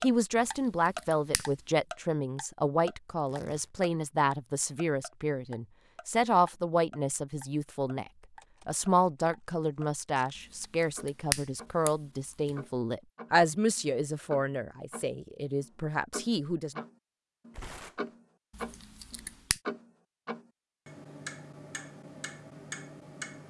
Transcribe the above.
He was dressed in black velvet with jet trimmings, a white collar as plain as that of the severest Puritan, set off the whiteness of his youthful neck. A small dark-colored mustache scarcely covered his curled, disdainful lip. As Monsieur is a foreigner, I say, it is perhaps he who does not...